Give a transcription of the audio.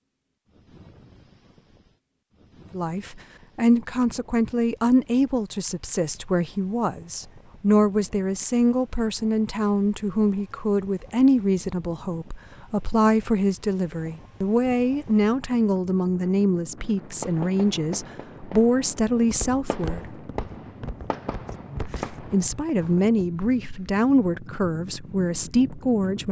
life, and consequently unable to subsist where he was, nor was there a single person in town to whom he could with any reasonable hope apply for his delivery. The way, now tangled among the nameless peaks and ranges, bore steadily southward. In spite of many brief downward curves where a steep gorge